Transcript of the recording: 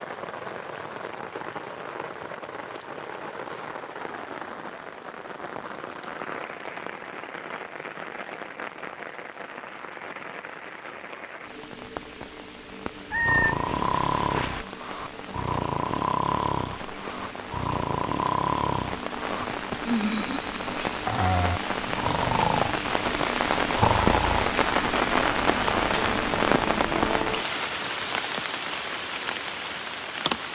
(no speech)